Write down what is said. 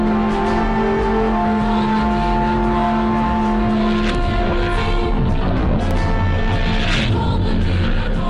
(no speech)